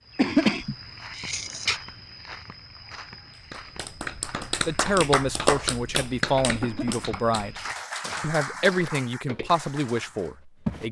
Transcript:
The terrible misfortune which had befallen his beautiful bride. You have everything you can possibly wish for.